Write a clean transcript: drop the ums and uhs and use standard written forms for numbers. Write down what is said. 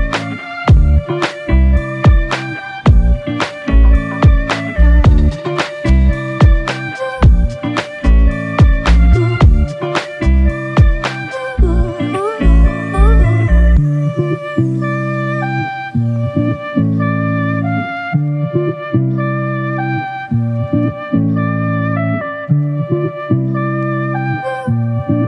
(no speech)